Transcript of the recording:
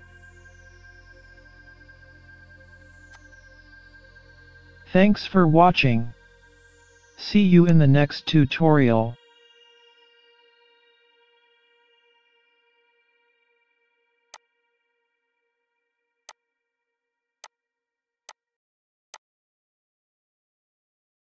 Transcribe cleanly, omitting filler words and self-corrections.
Thanks for watching. See you in the next tutorial.